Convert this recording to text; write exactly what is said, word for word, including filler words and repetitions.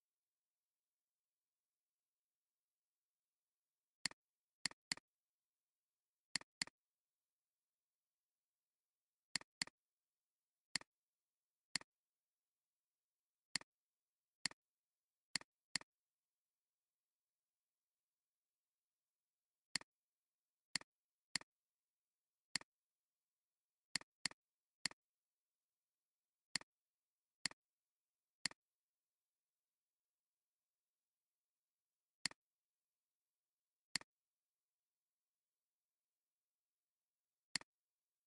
(no speech)